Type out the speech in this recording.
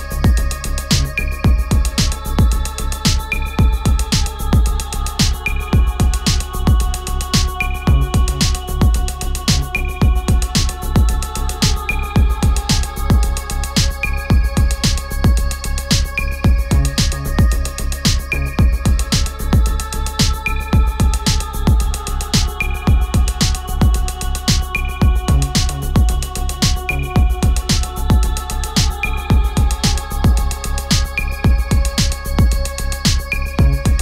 (no speech)